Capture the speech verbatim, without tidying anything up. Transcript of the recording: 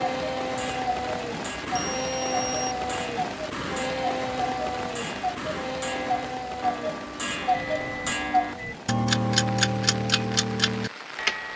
(no speech)